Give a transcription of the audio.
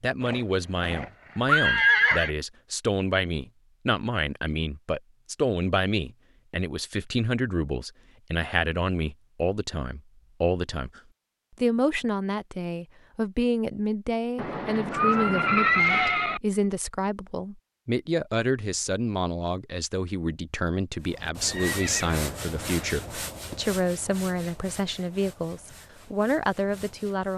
That money was my own. My own. That is, stolen by me. Not mine, but stolen by me. And it was 1,500 rubles, and I had it on me all the time. All the time. The emotion on that day, of being at midday and of dreaming of midnight, is indescribable. Mitya uttered his sudden monologue as though he were determined to be absolutely silent for the future. Which arose somewhere in the procession of vehicles. One or other of the two lateral